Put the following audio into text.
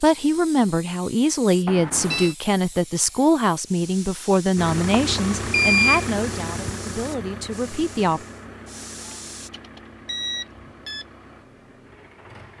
But he remembered how easily he had subdued Kenneth at the schoolhouse meeting before the nominations and had no doubt of his ability to repeat the offer.